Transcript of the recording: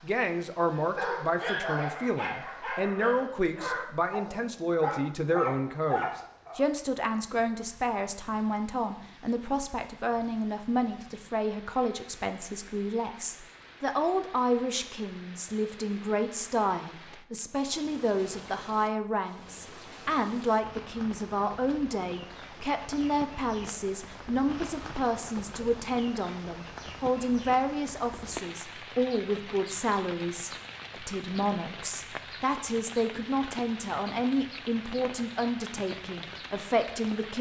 Gangs are marked by fraternal feeling, and narrow cliques by intense loyalty to their own codes. She understood Anne's growing despair as time went on, and the prospect of earning enough money to defray her college expenses grew less. The old Irish kings lived in great style, especially those of the higher ranks, and, like the kings of our own day, kept in their palaces numbers of persons to attend on them, holding various offices, all with good salaries. Monarchs. That is, they could not enter on any important undertaking affecting the